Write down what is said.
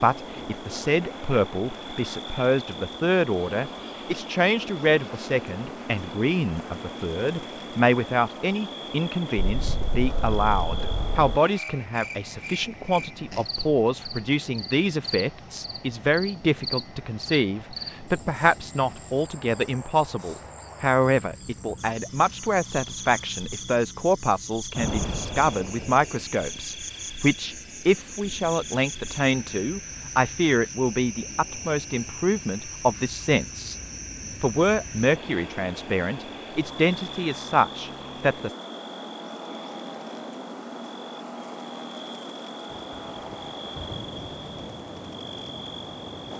But if the said purple be supposed of the third order, its change to red of the second, and green of the third, may without any inconvenience be allowed. How bodies can have a sufficient quantity of pores for producing these effects is very difficult to conceive, but perhaps not altogether impossible. However, it will add much to our satisfaction if those corpuscles can be discovered with microscopes, which, if we shall at length attain to, I fear it will be the utmost improvement of this sense. For were mercury transparent, its density is such that the